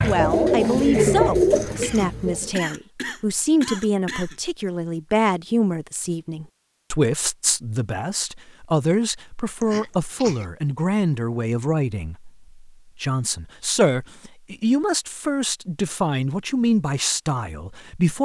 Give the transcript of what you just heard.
Well, I believe so, snapped Miss Terry, who seemed to be in a particularly bad humor this evening. Swift's the best. Others prefer a fuller and grander way of writing. Johnson. Sir, you must first define what you mean by style before